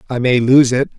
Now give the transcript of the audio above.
I may lose it.